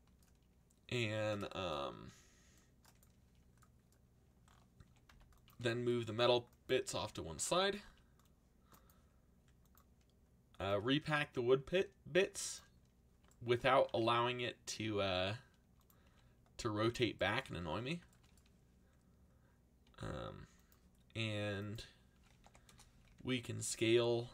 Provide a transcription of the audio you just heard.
And then move the metal bits off to one side. Repack the wood bits without allowing it to rotate back and annoy me. And we can scale